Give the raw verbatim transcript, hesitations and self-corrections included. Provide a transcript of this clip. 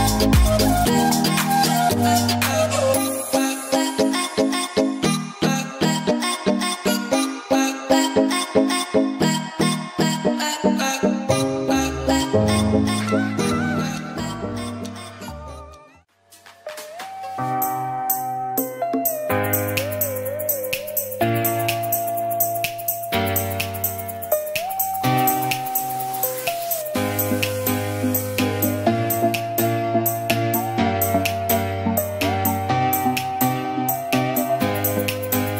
(no speech)